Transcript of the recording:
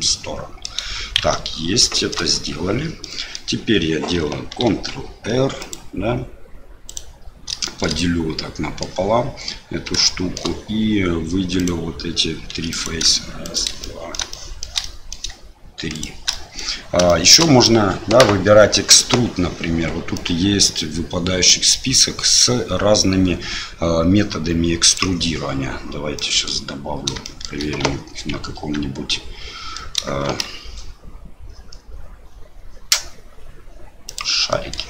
сторону. Так, есть, это сделали. Теперь я делаю Ctrl-R, да? Поделю вот так напополам эту штуку и выделю вот эти 3 фейса. Раз, 2, 3. Еще можно, да, выбирать экструд, например. Вот тут есть выпадающий список с разными методами экструдирования. Давайте сейчас добавлю, проверим на каком-нибудь шарике.